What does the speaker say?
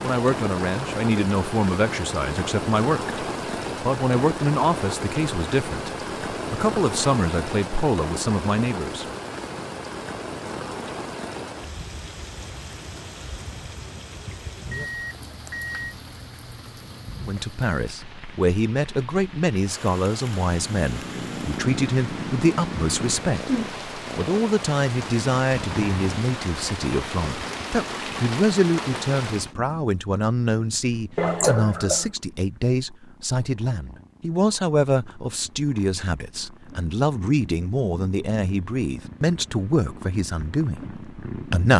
When I worked on a ranch, I needed no form of exercise except my work. But when I worked in an office, the case was different. A couple of summers I played polo with some of my neighbors. Went to Paris, where he met a great many scholars and wise men, who treated him with the utmost respect. But all the time he desired to be in his native city of Florence. He resolutely turned his prow into an unknown sea, and after 68 days sighted land. He was, however, of studious habits, and loved reading more than the air he breathed, meant to work for his undoing. And now